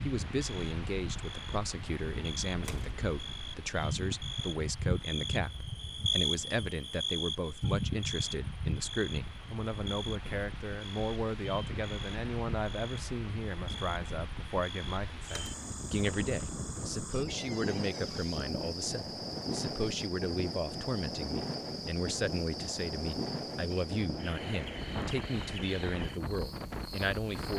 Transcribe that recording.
He was busily engaged with the prosecutor in examining the coat, the trousers, the waistcoat, and the cap, and it was evident that they were both much interested in the scrutiny. Someone of a nobler character and more worthy altogether than anyone I've ever seen here must rise up before I give my consent. Looking every day. Suppose she were to make up her mind all of a sudden. Suppose she were to leave off tormenting me, and were suddenly to say to me, I love you, not him. Take me to the other end of the world, and I'd only for